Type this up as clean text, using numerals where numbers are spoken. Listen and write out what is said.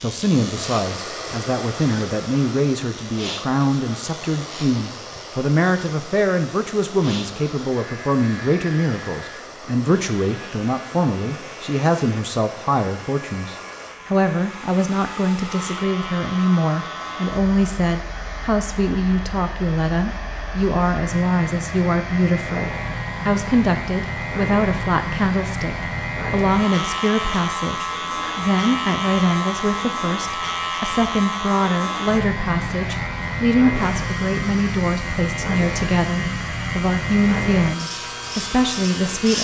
Dulcinea, besides, has that within her that may raise her to be a crowned and sceptred queen, for the merit of a fair and virtuous woman is capable of performing greater miracles, and virtually, though not formally, she has in herself higher fortunes. However, I was not going to disagree with her any more, and only said, "How sweetly you talk, Yoletta. You are as wise as you are beautiful." I was conducted, without a flat candlestick, along an obscure passage. Then, at right angles with the first, a second, broader, lighter passage, leading past a great many doors placed near together, of our hewn feeling, especially the sweet